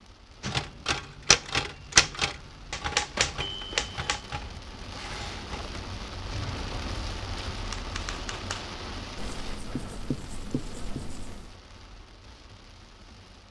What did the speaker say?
(no speech)